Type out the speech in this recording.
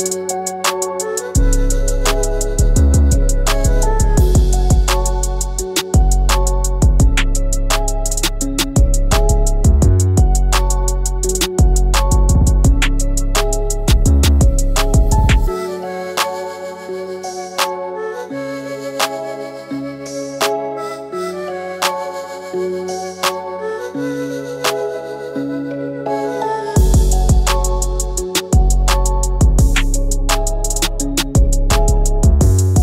(no speech)